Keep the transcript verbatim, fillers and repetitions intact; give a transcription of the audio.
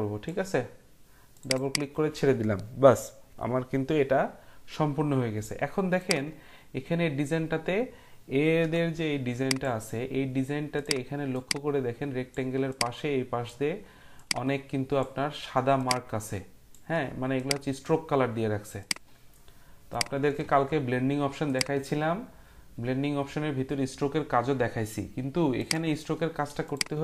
করব ঠিক আছে ডাবল ক্লিক করে ছেড়ে দিলাম বাস আমার কিন্তু এটা সম্পূর্ণ হয়ে গেছে এখন দেখেন এখানে ডিজাইনটাতে এদের যে এই ডিজাইনটা আছে এই ডিজাইনটাতে এখানে লক্ষ্য করে দেখেন রেক্ট্যাঙ্গেলের পাশে এই পাশ দিয়ে অনেক কিন্তু আপনার সাদা মার্ক আছে হ্যাঁ মানে এগুলো হচ্ছে স্ট্রোক কালার দিয়ে রাখছে তো আপনাদেরকে কালকে ব্লেন্ডিং অপশন দেখাইছিলাম ব্লেন্ডিং অপশনের ভিতরে স্ট্রোকের কাজও দেখাইছি কিন্তু এখানে স্ট্রোকের কাজটা করতে